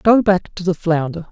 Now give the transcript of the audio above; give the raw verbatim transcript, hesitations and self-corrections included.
Go back to the flounder.